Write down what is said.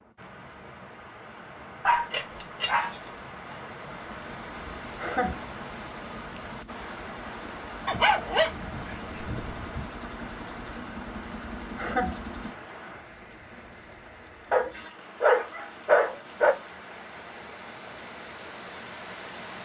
(no speech)